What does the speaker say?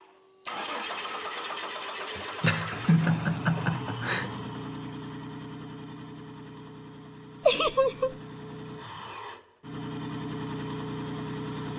(no speech)